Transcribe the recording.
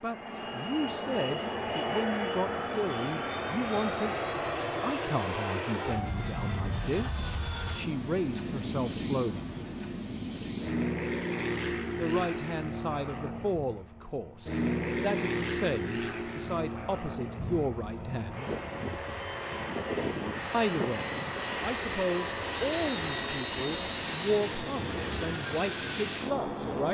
But you said that when you got going, you wanted... I can't argue bending down like this. She raised herself slowly. The right-hand side of the ball, of course. That is to say, the side opposite your right hand. By the way, I suppose all these people wore collars and white kid gloves, right?